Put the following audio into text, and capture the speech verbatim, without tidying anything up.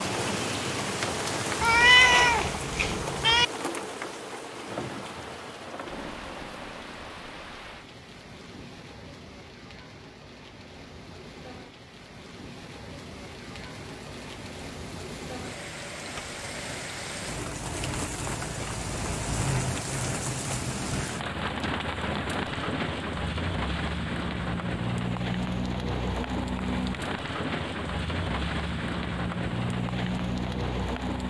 (no speech)